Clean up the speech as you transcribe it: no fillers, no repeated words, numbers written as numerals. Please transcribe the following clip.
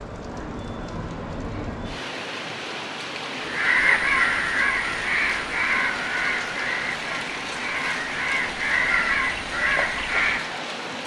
(no speech)